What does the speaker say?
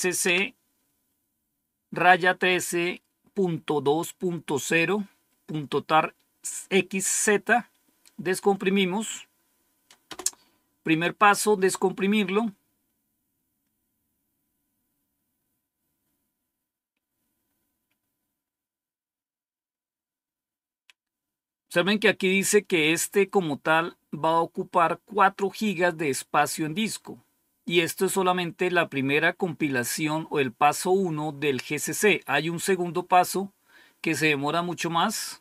xc-13.2.0.tar.xz, descomprimimos. Primer paso, descomprimirlo. Observen que aquí dice que este como tal va a ocupar 4 GB de espacio en disco. Y esto es solamente la primera compilación o el paso 1 del GCC. Hay un segundo paso que se demora mucho más.